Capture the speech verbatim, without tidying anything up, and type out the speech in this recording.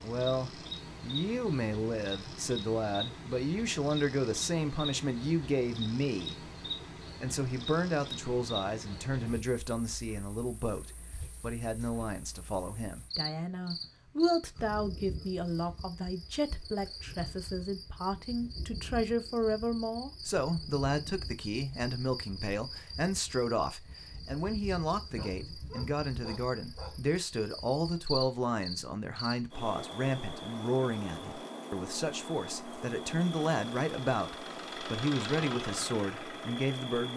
Well, you may live, said the lad, but you shall undergo the same punishment you gave me. And so he burned out the Troll's eyes and turned him adrift on the sea in a little boat, but he had no lions to follow him. Diana, wilt thou give me a lock of thy jet-black tresses in parting to treasure forevermore? So the lad took the key and a milking pail and strode off. And when he unlocked the gate and got into the garden, there stood all the twelve lions on their hind paws, rampant and roaring at him, with such force that it turned the lad right about. But he was ready with his sword, and gave the bird